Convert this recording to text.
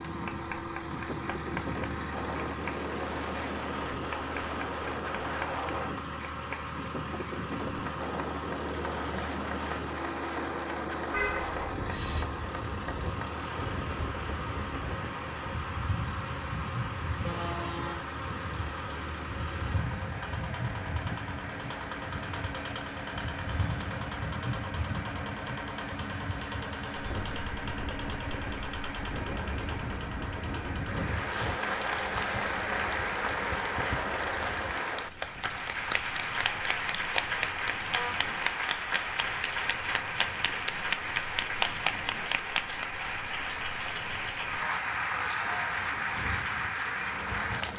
(no speech)